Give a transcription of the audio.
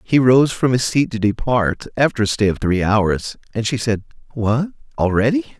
He rose from his seat to depart after a stay of 3 hours, and she said, "What? Already?"